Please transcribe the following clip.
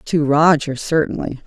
To Roger, certainly.